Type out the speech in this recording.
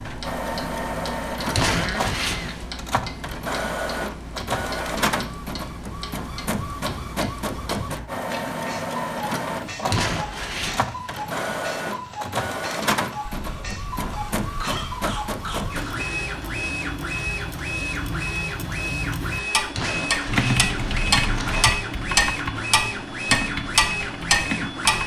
(no speech)